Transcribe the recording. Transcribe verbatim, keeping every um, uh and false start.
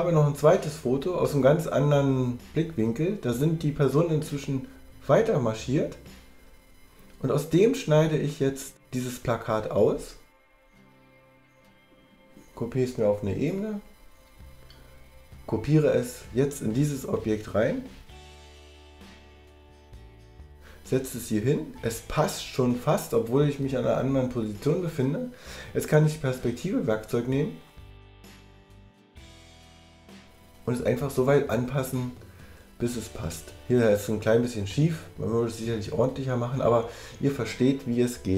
Ich habe noch ein zweites Foto aus einem ganz anderen Blickwinkel. Da sind die Personen inzwischen weiter marschiert. Und aus dem schneide ich jetzt dieses Plakat aus. Kopiere es mir auf eine Ebene. Kopiere es jetzt in dieses Objekt rein. Setze es hier hin. Es passt schon fast, obwohl ich mich an einer anderen Position befinde. Jetzt kann ich Perspektive-Werkzeug nehmen und es einfach so weit anpassen, bis es passt. Hier ist es ein klein bisschen schief, man würde es sicherlich ordentlicher machen, aber ihr versteht, wie es geht.